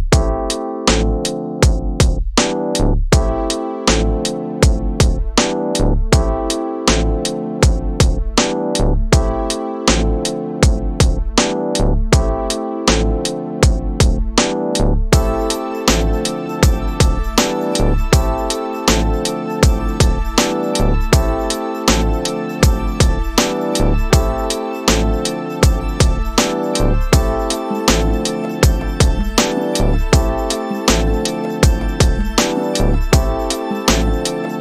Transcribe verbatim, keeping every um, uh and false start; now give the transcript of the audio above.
(no speech)